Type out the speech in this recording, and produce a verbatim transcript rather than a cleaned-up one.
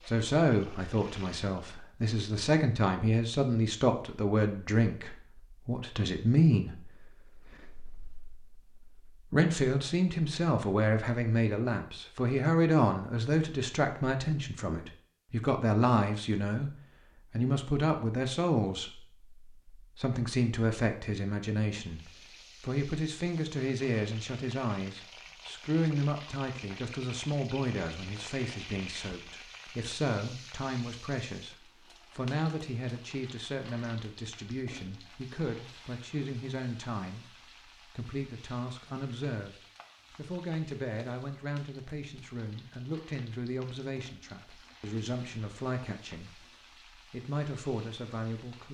So so, I thought to myself, this is the second time he has suddenly stopped at the word drink. What does it mean? Renfield seemed himself aware of having made a lapse, for he hurried on, as though to distract my attention from it. You've got their lives, you know, and you must put up with their souls. Something seemed to affect his imagination, for he put his fingers to his ears and shut his eyes, screwing them up tightly just as a small boy does when his face is being soaked. If so, time was precious, for now that he had achieved a certain amount of distribution, he could, by choosing his own time, complete the task unobserved. Before going to bed, I went round to the patient's room and looked in through the observation trap. The resumption of fly-catching, it might afford us a valuable clue.